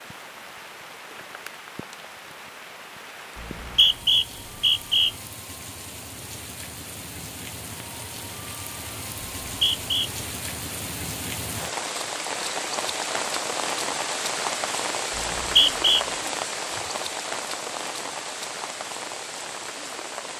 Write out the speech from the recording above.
(no speech)